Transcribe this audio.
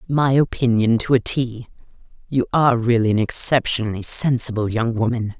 My opinion to a T. You are really an exceptionally sensible young woman.